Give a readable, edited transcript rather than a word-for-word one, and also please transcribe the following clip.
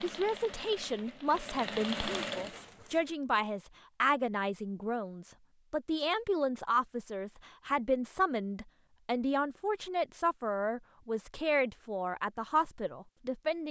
His recitation must have been painful, judging by his agonizing groans, but the ambulance officers had been summoned and the unfortunate sufferer was cared for at the hospital.